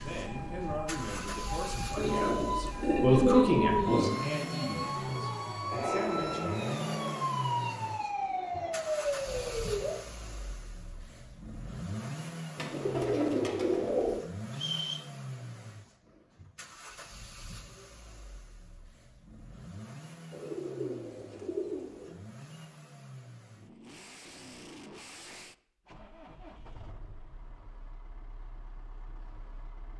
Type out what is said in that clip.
Then, and Rob remembered the horse and fighting apples, both cooking apples and eating apples. And Sam mentioned